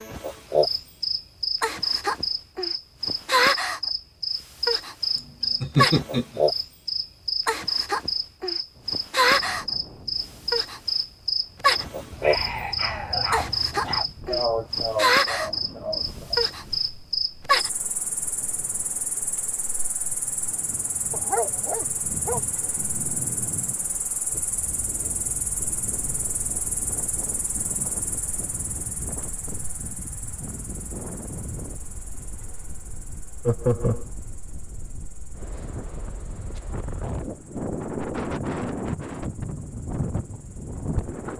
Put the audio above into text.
(no speech)